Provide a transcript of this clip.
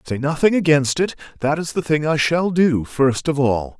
Say nothing against it. That is the thing I shall do first of all.